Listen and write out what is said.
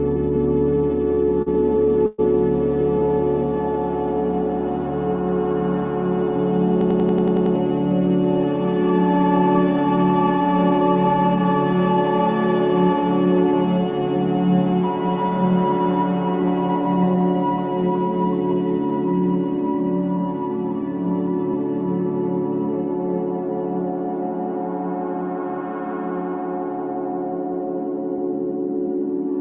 (no speech)